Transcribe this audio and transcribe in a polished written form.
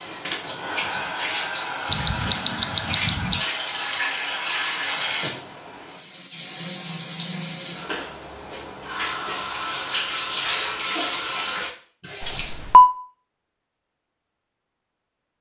(no speech)